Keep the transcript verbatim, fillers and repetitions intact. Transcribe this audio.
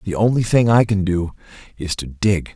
The only thing I can do is to dig.